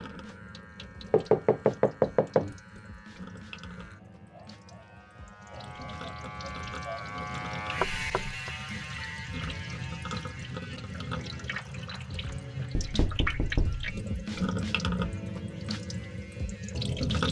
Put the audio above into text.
(no speech)